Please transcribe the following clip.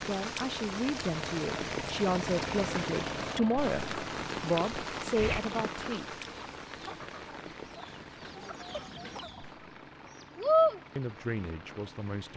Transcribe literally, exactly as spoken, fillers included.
Well, I shall read them to you, she answered pleasantly. Tomorrow. Bob, say at about three. The kind of drainage was the most